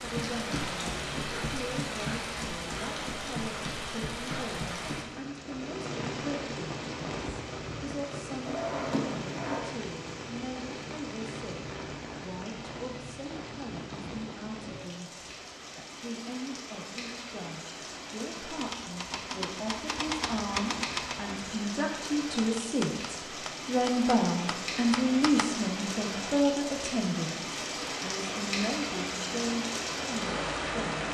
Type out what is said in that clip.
To a seat, ran by and released him from further attendance.